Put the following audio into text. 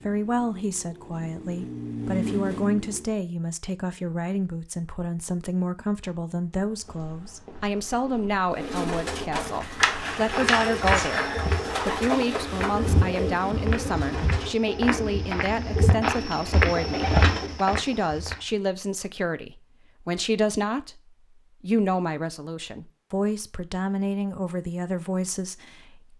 "Very well," he said quietly, "but if you are going to stay, you must take off your riding boots and put on something more comfortable than those clothes." "I am seldom now at Elmwood Castle. Let the daughter go there. The few weeks or months I am down in the summer, she may easily in that extensive house avoid me. While she does, she lives in security. When she does not, you know my resolution." Voice predominating over the other voices,